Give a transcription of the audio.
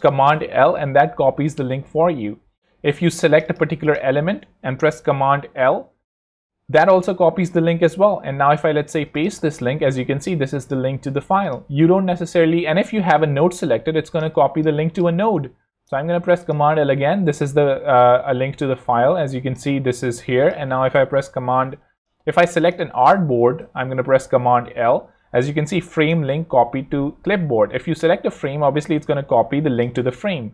Command L and that copies the link for you. If you select a particular element and press Command L, that also copies the link as well. And now if I, let's say, paste this link, as you can see, this is the link to the file. You don't necessarily, and if you have a node selected, it's going to copy the link to a node. So I'm going to press Command L again. This is the a link to the file. As you can see, this is here. And now if I press if I select an artboard, I'm going to press Command L. As you can see, frame link copied to clipboard. If you select a frame, obviously it's going to copy the link to the frame.